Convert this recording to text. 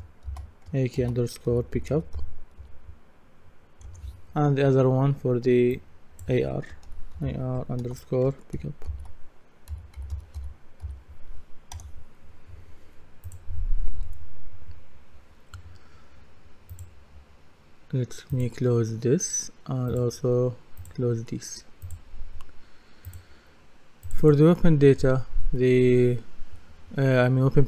ak_pickup, and the other one for the AR_pickup. Let me close this and also close this. For the weapon data, the weapon